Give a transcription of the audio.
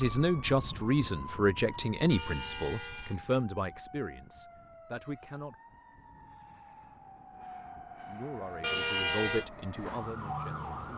is no just reason for rejecting any principle, confirmed by experience, that we cannot nor are able to resolve it into other more general